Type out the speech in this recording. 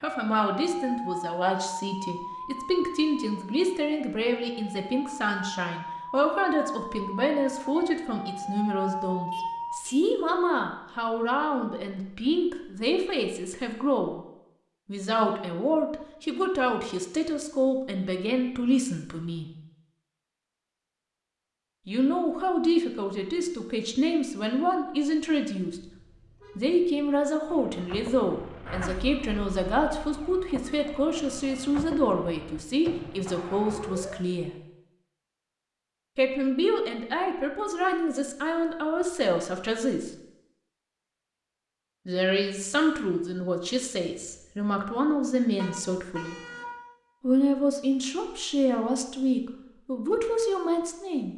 Half a mile distant was a large city, its pink tintings glistering bravely in the pink sunshine, while hundreds of pink banners floated from its numerous domes. "See, Mama, how round and pink their faces have grown!" Without a word, he got out his stethoscope and began to listen to me. "You know how difficult it is to catch names when one is introduced. They came rather haltingly though, and the captain of the guards first put his head cautiously through the doorway to see if the coast was clear. Captain Bill and I purpose running this island ourselves after this." "There is some truth in what she says," remarked one of the men thoughtfully. "When I was in Shropshire last week, what was your man's name?"